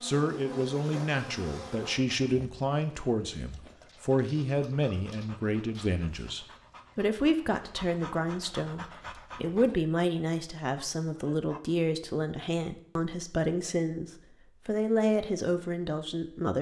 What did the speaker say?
Sir, it was only natural that she should incline towards him, for he had many and great advantages. But if we've got to turn the grindstone, it would be mighty nice to have some of the little dears to lend a hand on his budding sins, for they lay at his overindulgent mother.